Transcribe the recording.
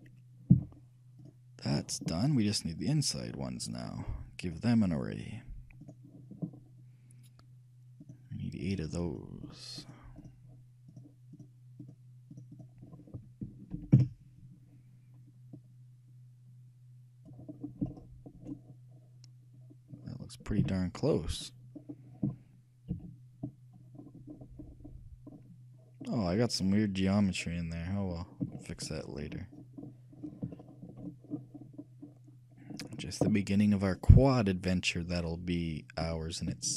That's done. We just need the inside ones now. Give them an array. We need 8 of those. That looks pretty darn close. Oh, I got some weird geometry in there. Oh well, I'll fix that later. Just the beginning of our quad adventure that'll be hours in itself.